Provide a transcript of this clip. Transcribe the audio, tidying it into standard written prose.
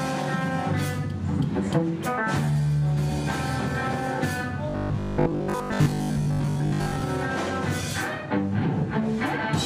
(no speech)